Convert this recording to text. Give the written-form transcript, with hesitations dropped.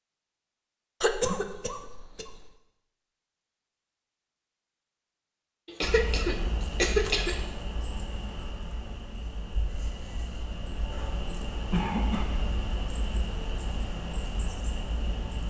(no speech)